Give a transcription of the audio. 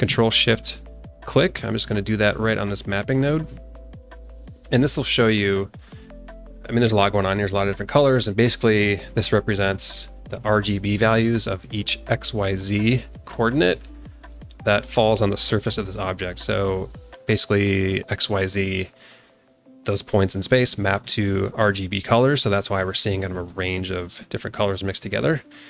Control-Shift-Click. I'm just going to do that right on this mapping node. And this will show you, I mean, there's a lot going on here. There's a lot of different colors. And basically, this represents the RGB values of each XYZ coordinate that falls on the surface of this object. So basically, XYZ, those points in space map to RGB colors. So that's why we're seeing kind of a range of different colors mixed together.